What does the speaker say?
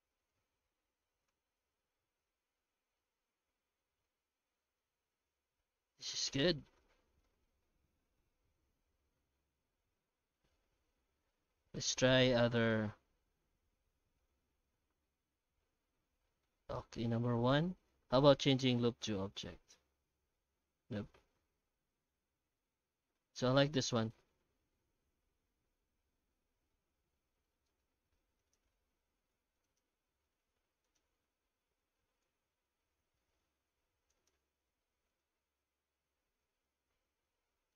This is good. Let's try other. Okay, number 1. How about changing loop to object? Nope. So I like this one.